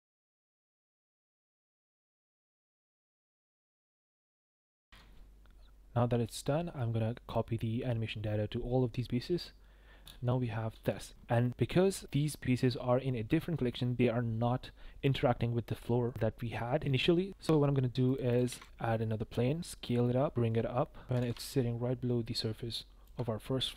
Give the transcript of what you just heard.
Now that it's done, I'm gonna copy the animation data to all of these pieces. Now we have this, and because these pieces are in a different collection, they are not interacting with the floor that we had initially. So what I'm going to do is add another plane, scale it up, bring it up, and it's sitting right below the surface of our first